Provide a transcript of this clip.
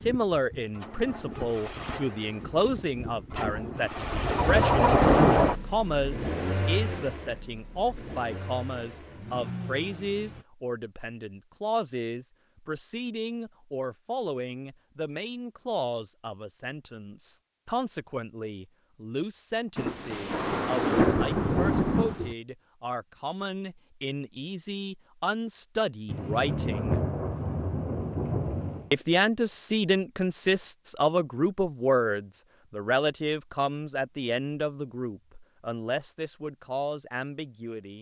similar in principle to the enclosing of current, that expression commas is the setting off by commas of phrases or dependent clauses preceding or following the main clause of a sentence. Consequently, loose sentences of the type first quoted are common in easy, unstudied writing. If the antecedent consists of a group of words, the relative comes at the end of the group, unless this would cause ambiguity.